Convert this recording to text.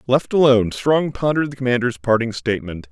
Left alone, Strong pondered the commander's parting statement.